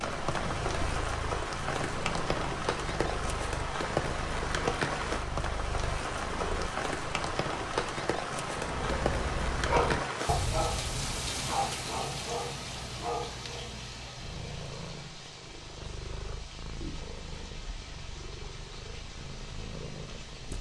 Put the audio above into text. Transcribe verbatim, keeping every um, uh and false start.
(no speech)